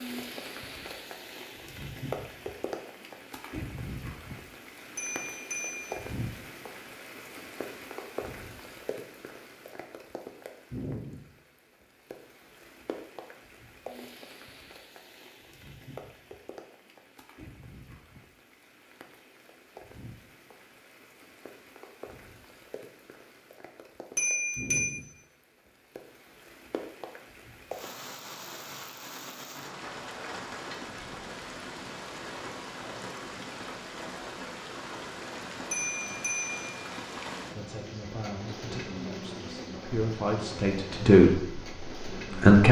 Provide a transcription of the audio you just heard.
Purified state to do, and